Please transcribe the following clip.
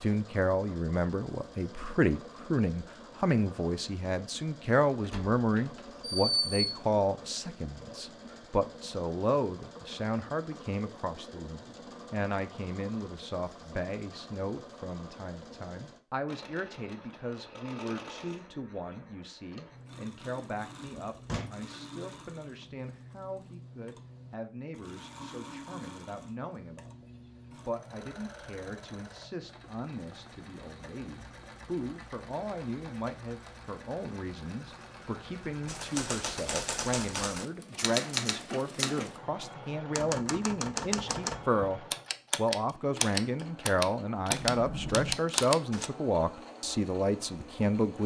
Soon Carol, you remember, what a pretty, crooning, humming voice he had. Soon Carol was murmuring what they call seconds, but so low that the sound hardly came across the room. And I came in with a soft bass note from time to time. I was irritated because we were 2-1, you see, and Carol backed me up. I still couldn't understand how he could have neighbors so charming without knowing about them. But I didn't care to insist on this to the old lady, who, for all I knew, might have her own reasons for keeping to herself. Rangan murmured, dragging his forefinger across the handrail and leaving an inch-deep furrow. Well, off goes Rangan, and Carol and I got up, stretched ourselves, and took a walk to see the lights of the candle gleam